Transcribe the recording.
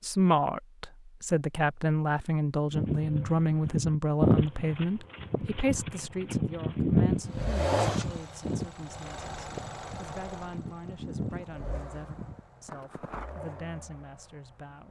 "Smart," said the captain, laughing indulgently and drumming with his umbrella on the pavement. He paced the streets of York, a man superior to clothes and circumstances, his vagabond varnish as bright on him as ever himself, with a dancing master's bow.